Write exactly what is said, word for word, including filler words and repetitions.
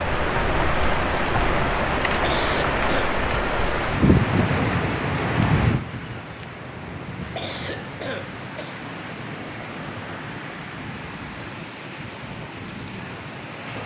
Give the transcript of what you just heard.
(no speech)